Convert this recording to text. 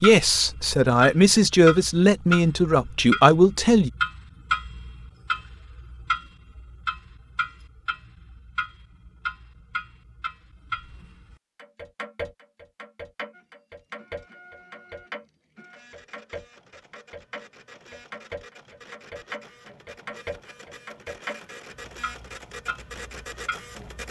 "Yes," said I. "Mrs. Jervis, let me interrupt you. I will tell you."